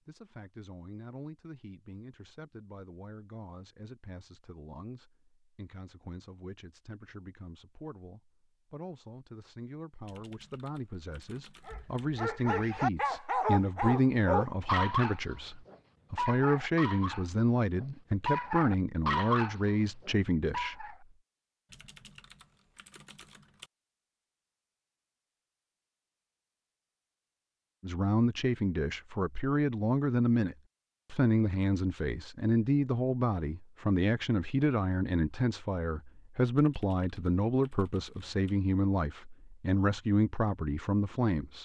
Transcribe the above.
This effect is owing not only to the heat being intercepted by the wire gauze as it passes to the lungs, in consequence of which its temperature becomes supportable, but also to the singular power which the body possesses of resisting great heats and of breathing air of high temperatures. A fire of shavings was then lighted and kept burning in a large raised chafing dish. Round the chafing dish for a period longer than a minute, defending the hands and face, and indeed the whole body, from the action of heated iron and intense fire, has been applied to the nobler purpose of saving human life and rescuing property from the flames.